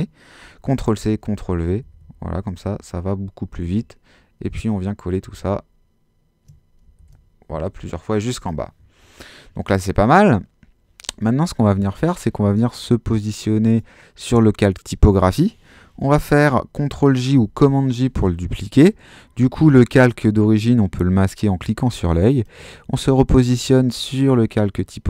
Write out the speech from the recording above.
CTRL-C, CTRL-V, voilà, comme ça, ça va beaucoup plus vite. Et puis on vient coller tout ça, voilà, plusieurs fois jusqu'en bas. Donc là, c'est pas mal. Maintenant, ce qu'on va venir faire, c'est qu'on va venir se positionner sur le calque typographie. On va faire CTRL-J ou Command-J pour le dupliquer. Du coup, le calque d'origine, on peut le masquer en cliquant sur l'œil. On se repositionne sur le calque typographie.